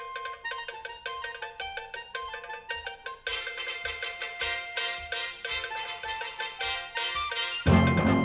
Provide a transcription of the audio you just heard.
(no speech)